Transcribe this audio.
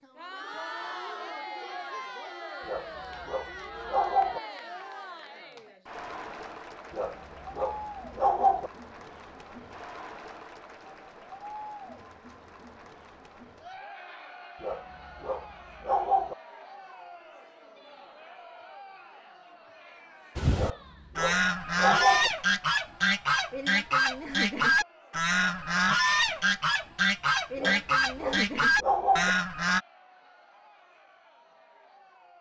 Philippines.